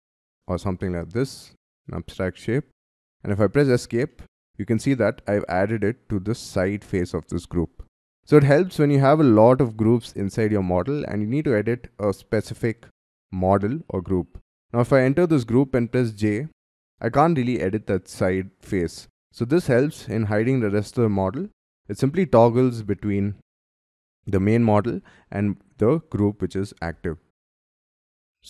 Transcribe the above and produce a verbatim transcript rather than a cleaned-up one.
or something like this, an abstract shape. And if I press escape, you can see that I've added it to the side face of this group. So it helps when you have a lot of groups inside your model and you need to edit a specific model or group. Now if I enter this group and press J, I can't really edit that side face. So this helps in hiding the rest of the model. It simply toggles between the main model and the group which is active.